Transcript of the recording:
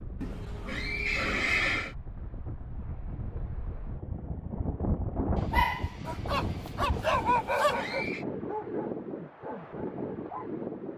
(no speech)